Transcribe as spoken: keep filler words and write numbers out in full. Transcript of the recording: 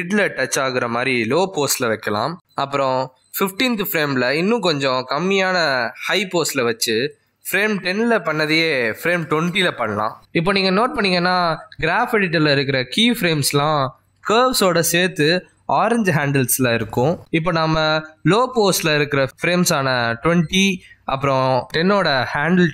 மிட்ல touch ஆகுற மாதிரி low போஸ்ட்ல வைக்கலாம். அப்புறம் ஃபிஃப்டீன்த் ஃப்ரேம்ல இன்னும் கொஞ்சம் கம்மியான ஹை போஸ்ட்ல வச்சு ஃப்ரேம் டென்ல பண்ணதையே ஃப்ரேம் டுவெண்ட்டில பண்ணலாம். இப்போ நீங்க நோட் பண்ணீங்கன்னா கிராஃப் எடிட்டர்ல இருக்கிற கீ ஃப்ரேம்ஸ்லாம் கர்வ்ஸோட சேர்த்து ஆரஞ்சு ஹேண்டில்ஸ்ல இருக்கும். இப்போ நம்ம லோ போஸ்ட்ல இருக்கிற ஃப்ரேம்ஸான டுவெண்ட்டி அப்புறம் டென்னோட ஹேண்டில்